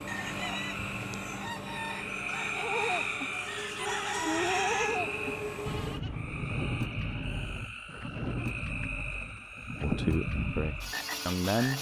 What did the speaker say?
One, two, three. And then